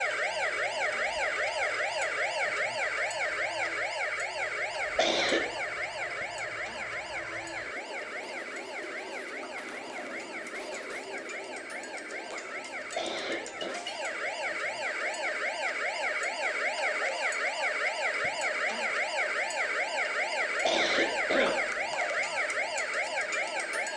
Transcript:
(no speech)